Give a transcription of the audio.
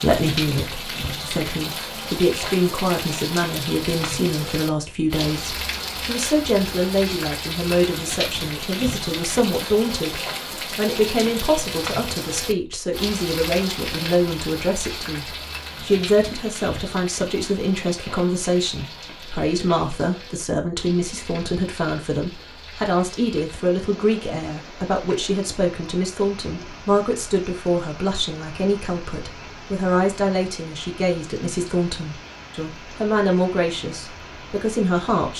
Let me hear it, said he, with the extreme quietness of manner he had been assuming for the last few days. She was so gentle and ladylike in her mode of reception that her visitor was somewhat daunted, when it became impossible to utter the speech so easy of arrangement with no one to address it to. She exerted herself to find subjects of interest for conversation, praised Martha, the servant whom Mrs. Thornton had found for them, had asked Edith for a little Greek air about which she had spoken to Miss Thornton. Margaret stood before her, blushing like any culprit, with her eyes dilating as she gazed at Mrs. Thornton, her manner more gracious, because in her heart